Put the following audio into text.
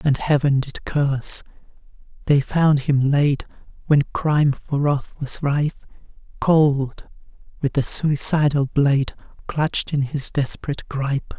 and heaven did curse. They found him laid, when crime for wrath was rife, cold, with the suicidal blade clutched in his desperate gripe.